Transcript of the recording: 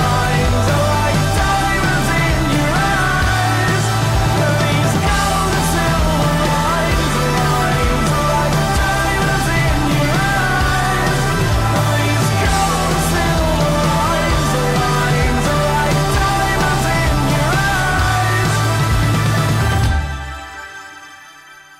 (no speech)